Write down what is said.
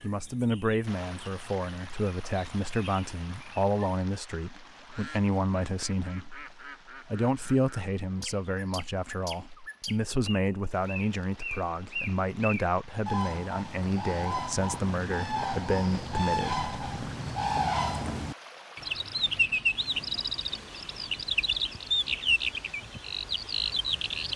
He must have been a brave man for a foreigner to have attacked Mr. Bonteen all alone in the street, when anyone might have seen him. I don't feel to hate him so very much after all, and this was made without any journey to Prague, and might no doubt have been made on any day since the murder had been committed.